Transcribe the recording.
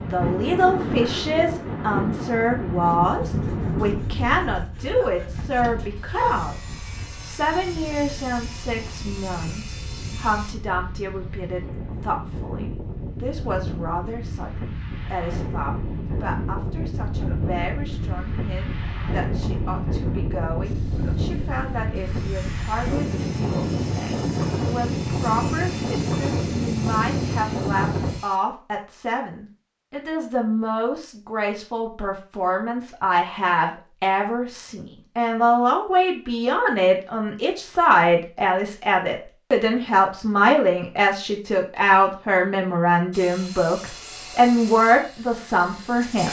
The little fish's answer was, "We cannot do it, sir, because—" "7 years and 6 months," Humpty Dumpty repeated thoughtfully. This was rather sudden, Alice thought, but after such a very strong hint that she ought to be going, she felt that it would hardly be civil to say, "With proper assistance you might have left off at 7." "It is the most graceful performance I have ever seen." "And a long way beyond it on each side," Alice added. She couldn't help smiling as she took out her memorandum book and worked the sum for him.